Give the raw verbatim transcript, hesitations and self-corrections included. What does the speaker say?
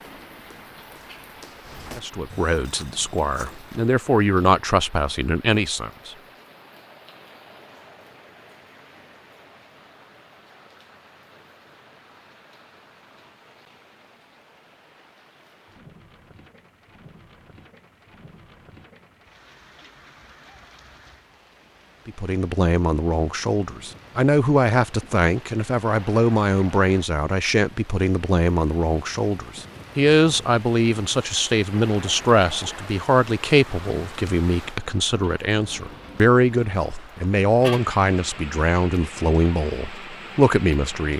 Westwood Road, said the squire, and therefore you are not trespassing in any sense. Be putting the blame on the wrong shoulders. I know who I have to thank, and if ever I blow my own brains out, I shan't be putting the blame on the wrong shoulders. He is, I believe, in such a state of mental distress as to be hardly capable of giving me a considerate answer. Very good health, and may all unkindness be drowned in the flowing bowl. Look at me, Mister E.